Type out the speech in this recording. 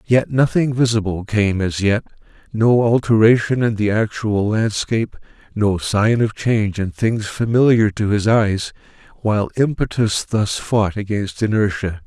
Yet nothing visible came as yet, no alteration in the actual landscape, no sign of change in things familiar to his eyes, while impetus thus fought against inertia.